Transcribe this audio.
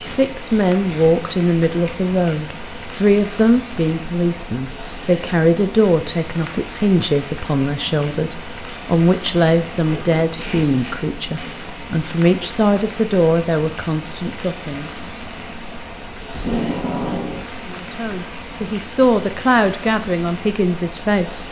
6 men walked in the middle of the road, 3 of them being policemen. They carried a door taken off its hinges upon their shoulders, on which lay some dead human creature, and from each side of the door there were constant droppings. For he saw the cloud gathering on Higgins's face.